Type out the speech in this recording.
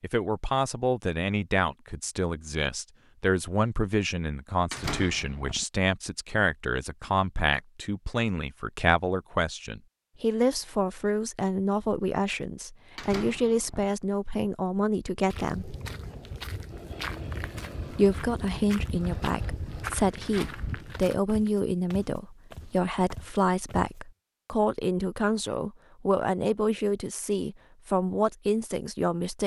If it were possible that any doubt could still exist, there is one provision in the Constitution which stamps its character as a compact too plainly for cavil or question. He lives for thrills and novel reactions, and usually spares no pain or money to get them. "You've got a hinge in your back," said he. "They open you in the middle. Your head flies back. Called into counsel will enable you to see from what instincts your mistake